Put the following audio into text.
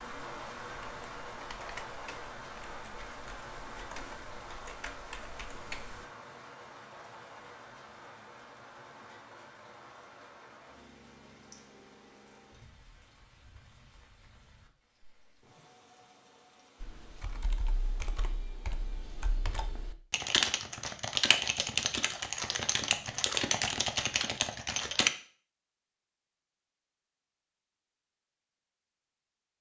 (no speech)